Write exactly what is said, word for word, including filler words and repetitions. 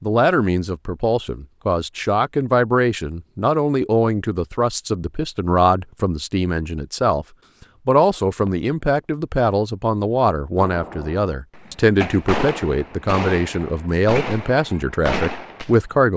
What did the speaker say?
The latter means of propulsion caused shock and vibration not only owing to the thrusts of the piston rod from the steam engine itself, but also from the impact of the paddles upon the water one after the other, tended to perpetuate the combination of mail and passenger traffic with cargo